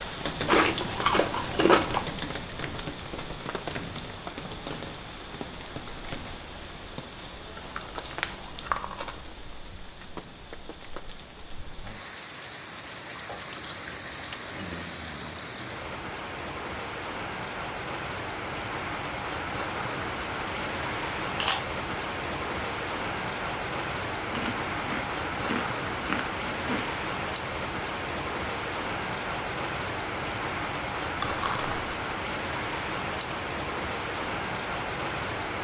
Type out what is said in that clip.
(no speech)